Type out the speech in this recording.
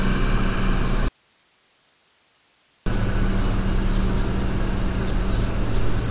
(no speech)